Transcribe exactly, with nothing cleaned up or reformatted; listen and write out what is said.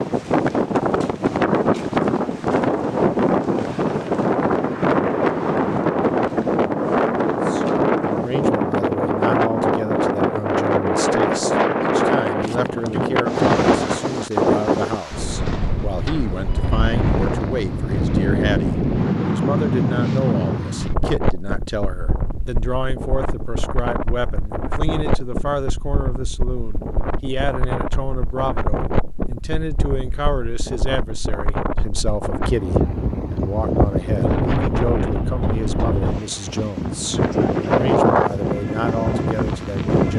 Arrangement, by the way, not altogether to that young gentleman's taste. Each time he left her in the care of Thomas as soon as they were out of the house, while he went to find or to wait for his dear Hattie. His mother did not know all this, and Kit did not tell her. Then drawing forth the prescribed weapon, and flinging it to the farthest corner of the saloon, he added in a tone of bravado, intended to encowardice his adversary, himself of Kitty, and walked on ahead, leaving Joe to accompany his mother and Missus Jones. An arrangement, by the way, not altogether to that young